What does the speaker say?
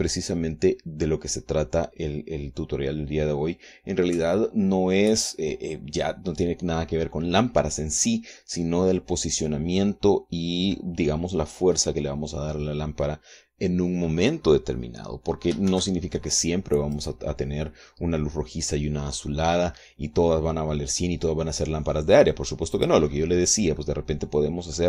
precisamente de lo que se trata el tutorial del día de hoy. En realidad no es, ya no tiene nada que ver con lámparas en sí, sino del posicionamiento y digamos la fuerza que le vamos a dar a la lámpara en un momento determinado, porque no significa que siempre vamos a tener una luz rojiza y una azulada y todas van a valer 100 y todas van a ser lámparas de área. Por supuesto que no. Lo que yo le decía, pues de repente podemos hacer